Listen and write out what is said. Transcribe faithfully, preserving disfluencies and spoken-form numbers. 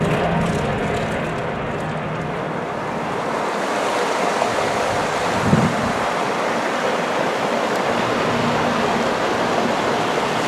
(no speech)